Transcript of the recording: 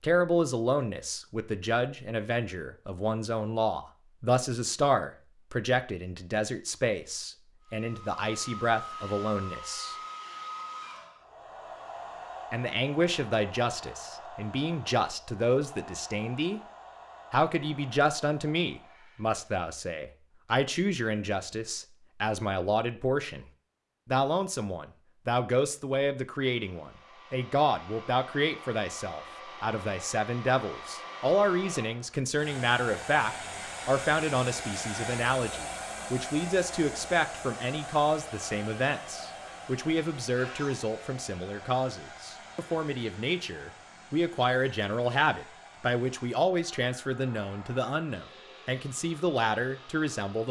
Terrible is aloneness with the judge and avenger of one's own law. Thus is a star projected into desert space and into the icy breath of aloneness. And the anguish of thy justice in being just to those that disdain thee? How could ye be just unto me, must thou say? I choose your injustice as my allotted portion. Thou lonesome one, thou goest the way of the creating one. A god wilt thou create for thyself out of thy 7 devils. All our reasonings concerning matter of fact are founded on a species of analogy, which leads us to expect from any cause the same events, which we have observed to result from similar causes. Conformity of nature, we acquire a general habit, by which we always transfer the known to the unknown, and conceive the latter to resemble the